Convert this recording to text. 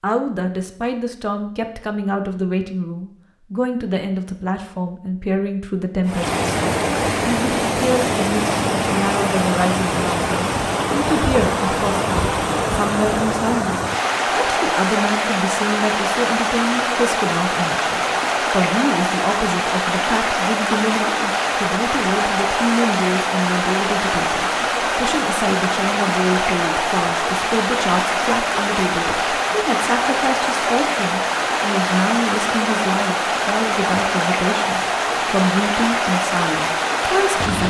Aouda, despite the storm, kept coming out of the waiting room, going to the end of the platform and peering through the tempest. He would peer at the mist that narrowed the horizon around him. He could hear, of course, somewhere inside him. What the other man could be saying that was so entertaining, Chris could not understand. For he was the opposite of the fat, big villain who brought away to the cleaning bowls and went over to the table. Pushing aside the china bowl filled fast to spread the charts flat on the table. He had sacrificed his fortune and was now risking his life, all without hesitation, from weeping and sighing. Twice